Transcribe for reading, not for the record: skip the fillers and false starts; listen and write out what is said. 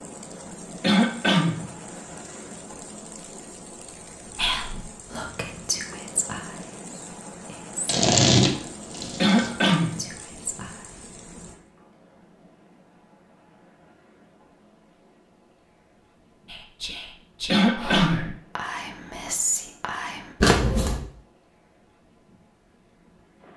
Look into its eyes. Into its eyes. I miss you.